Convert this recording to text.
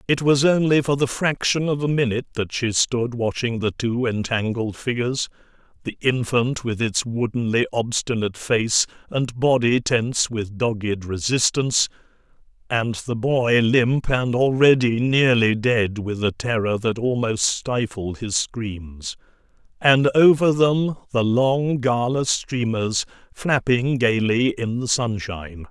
It was only for the fraction of a minute that she stood watching the two entangled figures, the infant with its woodenly obstinate face and body tense with dogged resistance, and the boy limp and already nearly dead with a terror that almost stifled his screams. And over them the long gala streamers flapping gaily in the sunshine.